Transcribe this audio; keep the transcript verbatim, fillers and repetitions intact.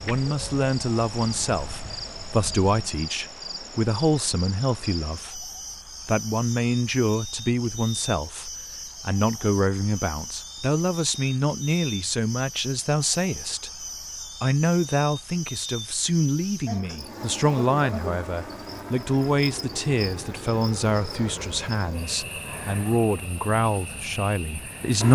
One must learn to love oneself. Thus do I teach, with a wholesome and healthy love, that one may endure to be with oneself, and not go roving about. Thou lovest me not nearly so much as thou sayest. I know thou thinkest of soon leaving me. The strong lion, however, licked always the tears that fell on Zarathustra's hands, and roared and growled shyly. Is not